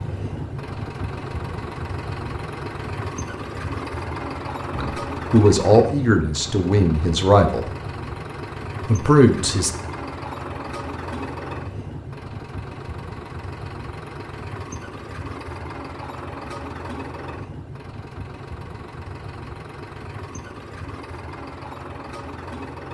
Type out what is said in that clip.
who was all eagerness to win his rival. Improves his